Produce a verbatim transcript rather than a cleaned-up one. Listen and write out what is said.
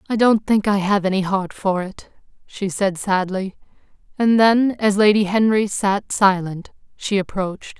"I don't think I have any heart for it," she said sadly. And then, as Lady Henry sat silent, she approached.